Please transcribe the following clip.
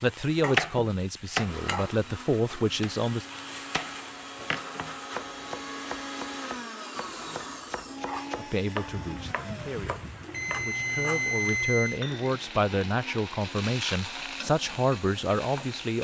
Let 3 of its colonnades be single, but let the 4th, which is on the be able to reach the interior, which curve or return inwards by their natural conformation. Such harbors are obviously